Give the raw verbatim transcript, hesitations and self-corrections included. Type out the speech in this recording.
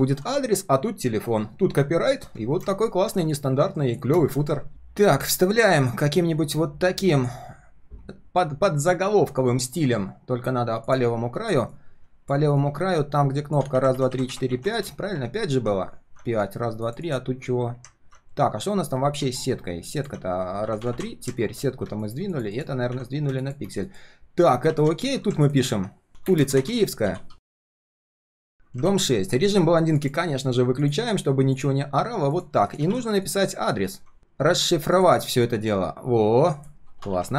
Будет адрес, а тут телефон. Тут копирайт. И вот такой классный, нестандартный и клевый футер. Так, вставляем каким-нибудь вот таким под, под заголовковым стилем. Только надо по левому краю. По левому краю, там где кнопка раз, два, три, четыре, пять. Правильно? пять же было? пять. Раз, два, три. А тут чего? Так, а что у нас там вообще с сеткой? Сетка-то раз, два, три. Теперь сетку-то мы сдвинули. И это, наверное, сдвинули на пиксель. Так, это окей. Тут мы пишем улица Киевская. Дом шесть. Режим блондинки, конечно же, выключаем, чтобы ничего не орало. Вот так. И нужно написать адрес. Расшифровать все это дело. О, классно.